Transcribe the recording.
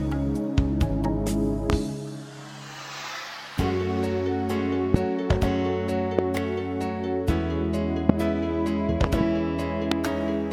(no speech)